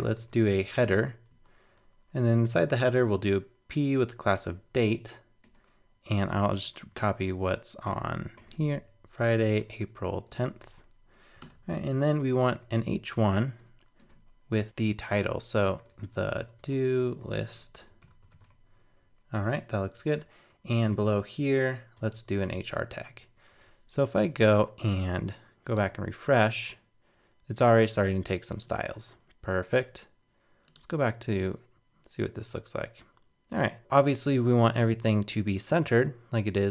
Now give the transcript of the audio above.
Let's do a header, and then inside the header we'll do a P with the class of date, and I'll just copy what's on here, Friday, April 10th. Right, and then we want an H1 with the title, so the do list. All right, that looks good. And below here, let's do an HR tag. So if I go back and refresh, it's already starting to take some styles. Perfect. Let's go back to see what this looks like. All right, obviously we want everything to be centered like it is